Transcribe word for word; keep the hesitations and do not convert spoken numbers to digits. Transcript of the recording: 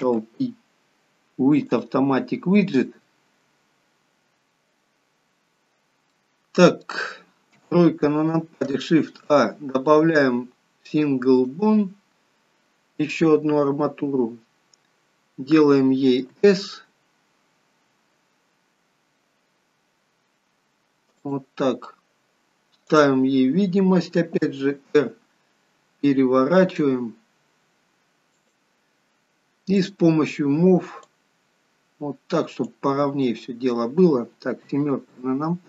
Щелки. With Automatic Widget. Так, тройка на нападе, Shift-A. Добавляем Single Bond. Еще одну арматуру. Делаем ей S. Вот так. Ставим ей видимость, опять же, R. Переворачиваем. И с помощью Move, вот так, чтобы поровнее все дело было. Так, семерка на нам.